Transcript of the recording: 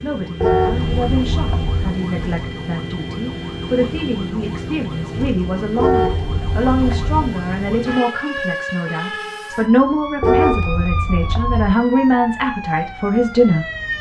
Nobody would have been shocked had he neglected that duty, for the feeling he experienced really was a longing stronger and a little more complex, no doubt, but no more reprehensible in its nature than a hungry man's appetite for his dinner.